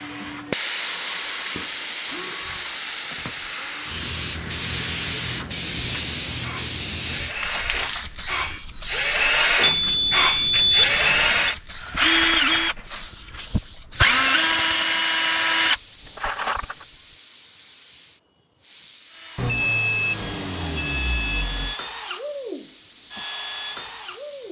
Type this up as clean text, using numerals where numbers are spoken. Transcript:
(no speech)